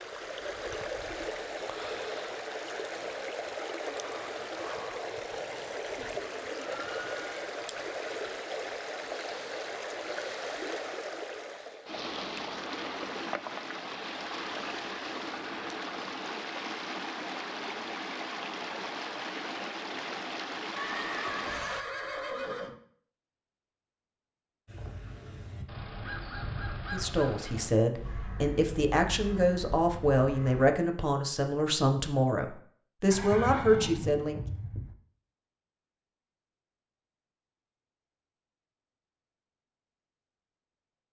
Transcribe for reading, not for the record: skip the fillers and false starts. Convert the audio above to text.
"Pistoles," he said. "And if the action goes off well, you may reckon upon a similar sum tomorrow." "This will not hurt you," said Ling.